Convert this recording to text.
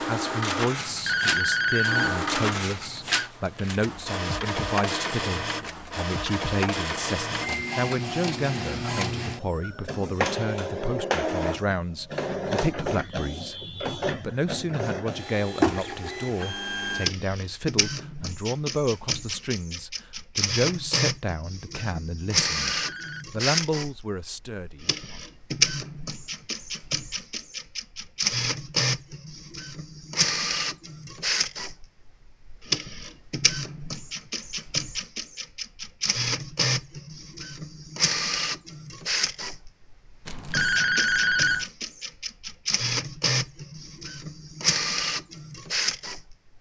As for his voice, it was thin and toneless, like the notes on his improvised fiddle, on which he played incessantly. Now when Joe Gander came to the quarry before the return of the postman from his rounds, he picked blackberries; but no sooner had Roger Gale unlocked his door, taken down his fiddle, and drawn the bow across the strings, than Joe set down the can and listened. The Lamboles were a sturdy,